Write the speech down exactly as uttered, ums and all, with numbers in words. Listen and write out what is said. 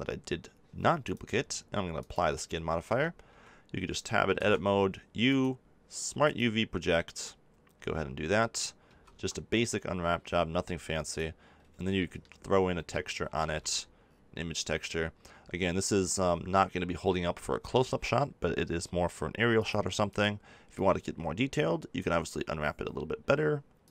that I did not duplicate. And I'm going to apply the skin modifier. You can just tab at edit mode, U, Smart U V project. Go ahead and do that. Just a basic unwrap job, nothing fancy. And then you could throw in a texture on it, an image texture. Again, this is um, not going to be holding up for a close-up shot, but it is more for an aerial shot or something. If you want to get more detailed, you can obviously unwrap it a little bit better.